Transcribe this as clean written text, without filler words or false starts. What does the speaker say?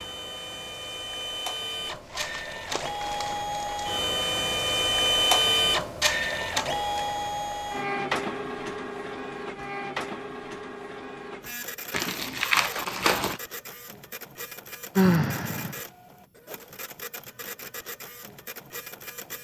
(no speech)